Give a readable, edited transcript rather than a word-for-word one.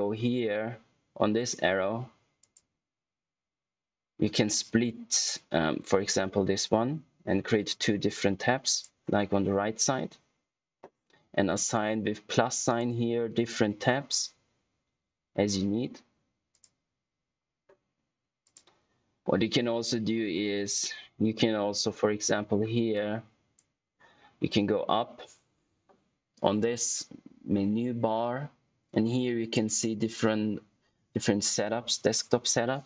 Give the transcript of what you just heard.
So here on this arrow, you can split, for example, this one and create 2 different tabs, like on the right side, and assign with plus sign here different tabs as you need. What you can also do is you can also, for example, here you can go up on this menu bar, and here you can see different setups, desktop setups.